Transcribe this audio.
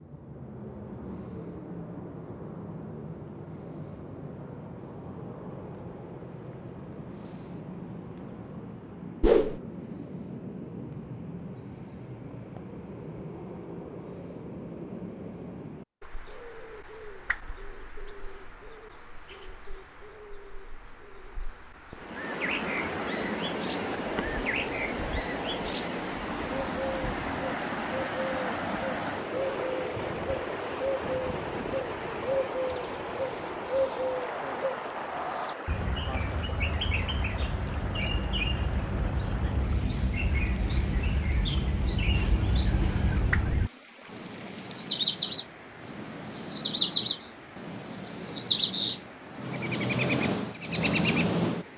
(no speech)